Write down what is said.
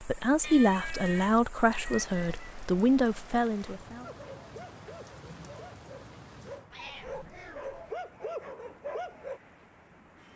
But as he laughed a loud crash was heard, the window fell into 1,000...